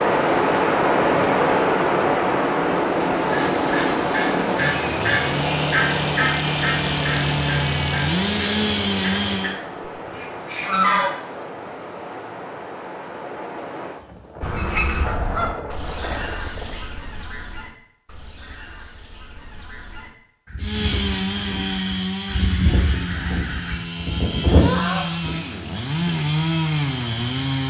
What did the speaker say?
(no speech)